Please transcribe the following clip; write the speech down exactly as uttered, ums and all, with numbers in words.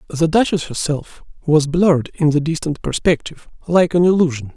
The Duchess herself was blurred in the distant perspective, like an illusion.